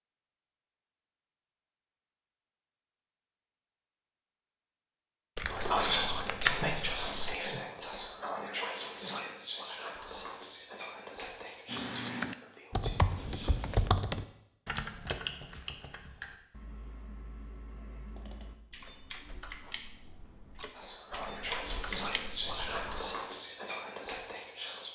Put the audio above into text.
(no speech)